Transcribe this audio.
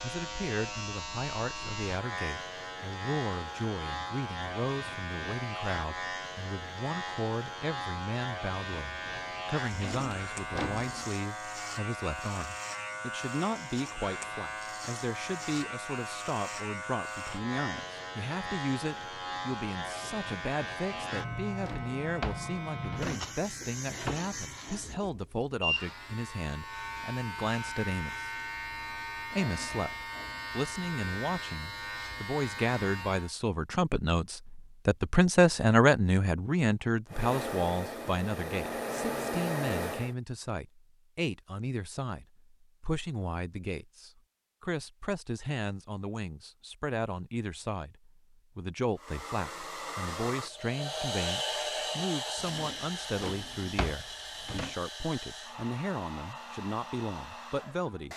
As it appeared under the high arch of the outer gate, a roar of joy and greeting arose from the waiting crowd, and with one accord every man bowed low, covering his eyes with the wide sleeve of his left arm. It should not be quite flat, as there should be a sort of stop or drop between the arms. You have to use it. You'll be in such a bad fix that being up in the air will seem like the very best thing that could happen. Hiss held the folded object in his hand and then glanced at Amos. Amos slept, listening and watching. The boys gathered by the silver trumpet notes that the princess and a retinue had re-entered the palace walls by another gate. 16 men came into sight, 8 on either side, pushing wide the gates. Chris pressed his hands on the wings, spread out on either side. With a jolt they flapped, and the boy's strange conveyance moved somewhat unsteadily through the air. These sharp-pointed, and the hair on them should not be long, but velvety,